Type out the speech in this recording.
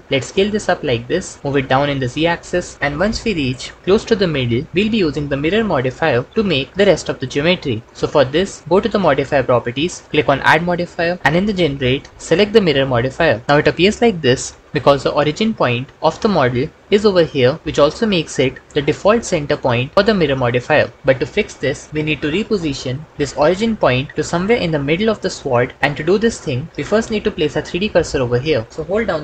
Let's scale this up like this, move it down in the z-axis, and once we reach close to the middle, we'll be using the mirror modifier to make the rest of the geometry. So for this, go to the modifier properties, click on add modifier, and in the generate, select the mirror modifier. Now it appears like this because the origin point of the model is over here, which also makes it the default center point for the mirror modifier. But to fix this, we need to reposition this origin point to somewhere in the middle of the sword, and to do this thing, we first need to place a 3D cursor over here. So hold down